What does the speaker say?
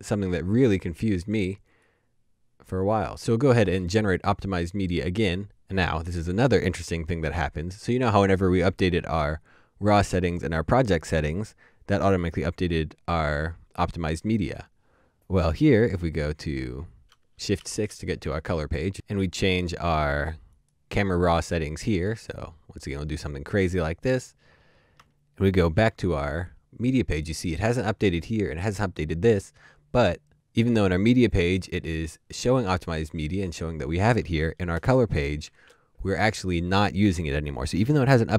something that really confused me for a while. So go ahead and generate optimized media again. And now this is another interesting thing that happens. So you know how whenever we updated our raw settings and our project settings, that automatically updated our optimized media. Well, here, if we go to Shift 6 to get to our color page, and we change our camera raw settings here. So once again, we'll do something crazy like this. And we go back to our media page. You see it hasn't updated here and it hasn't updated this, but even though in our media page it is showing optimized media and showing that we have it here, in our color page we're actually not using it anymore. So even though it hasn't